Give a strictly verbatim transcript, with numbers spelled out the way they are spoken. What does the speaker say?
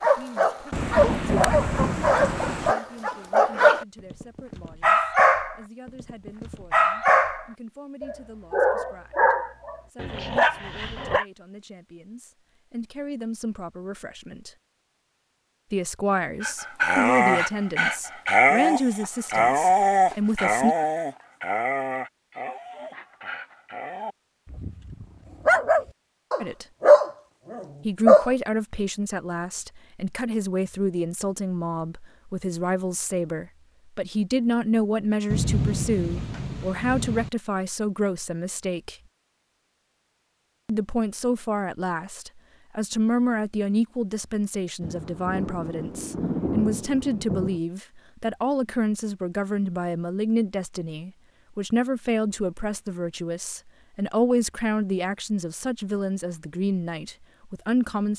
Meanwhile, champions were reconducted to their separate lodges, as the others had been before them, in conformity to the laws prescribed. Several youths were ordered to wait on the champions, and carry them some proper refreshment. The esquires, who were the attendants, ran to his assistance, and with a sneak... It. He grew quite out of patience at last, and cut his way through the insulting mob with his rival's saber, but he did not know what measures to pursue, or how to rectify so gross a mistake. The point so far at last, as to murmur at the unequal dispensations of divine providence, and was tempted to believe that all occurrences were governed by a malignant destiny, which never failed to oppress the virtuous, and always crowned the actions of such villains as the Green Knight with uncommon